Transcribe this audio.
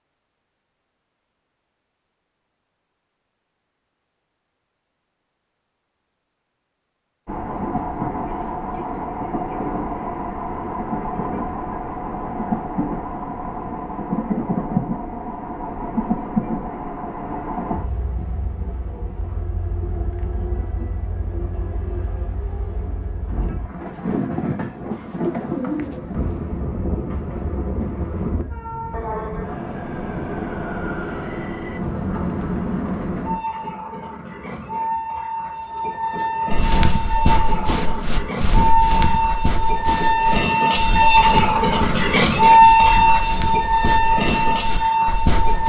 (no speech)